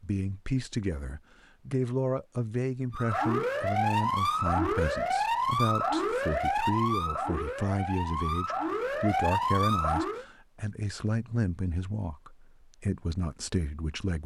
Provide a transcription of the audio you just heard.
being pieced together, gave Laura a vague impression of a man of fine presence, about 43 or 45 years of age, with dark hair and eyes, and a slight limp in his walk. It was not stated which leg